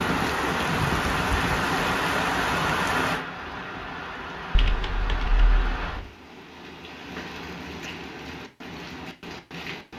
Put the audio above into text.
(no speech)